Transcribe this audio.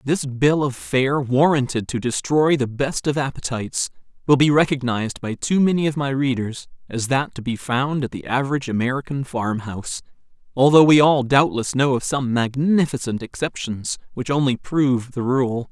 This bill of fare, warranted to destroy the best of appetites, will be recognized by too many of my readers as that to be found at the average American farmhouse, although we all doubtless know of some magnificent exceptions which only prove the rule.